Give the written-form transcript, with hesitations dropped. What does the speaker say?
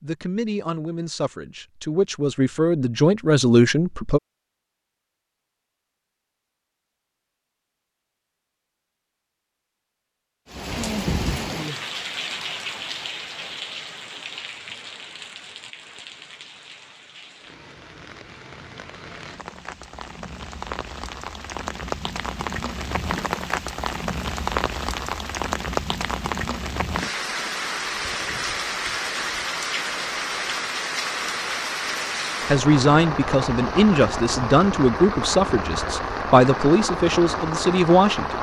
The Committee on Women's Suffrage, to which was referred the joint resolution proposed has resigned because of an injustice done to a group of suffragists by the police officials of the city of Washington.